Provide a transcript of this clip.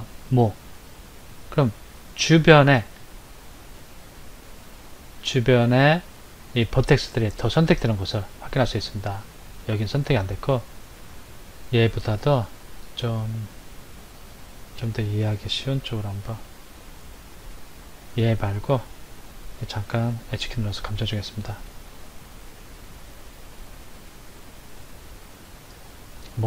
뭐. 그럼 주변에 이 버텍스들이 더 선택되는 것을 확인할 수 있습니다. 여긴 선택이 안 됐고 얘보다도 좀 더 이해하기 쉬운 쪽으로 한번 얘 말고 잠깐 엣지키 눌러서 감춰주겠습니다.